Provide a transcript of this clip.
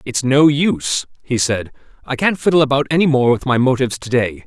"It's no use," he said. "I can't fiddle about any more with my motives today.